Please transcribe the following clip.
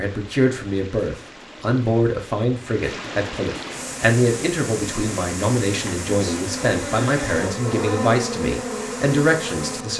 had procured for me a berth on board a fine frigate at Plymouth, and the interval between my nomination and joining was spent by my parents in giving advice to me, and directions to the